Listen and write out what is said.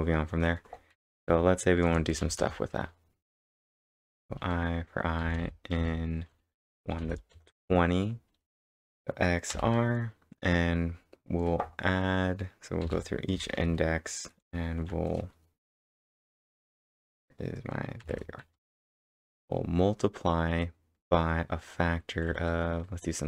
moving on from there. So let's say we want to do some stuff with that. So I for I in 1 to 20, so XR, and we'll add, so we'll go through each index and we'll, there you are. We'll multiply by a factor of, let's do some